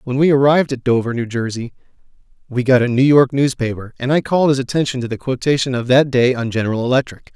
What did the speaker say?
When we arrived at Dover, New Jersey, we got a New York newspaper, and I called his attention to the quotation of that day on General Electric.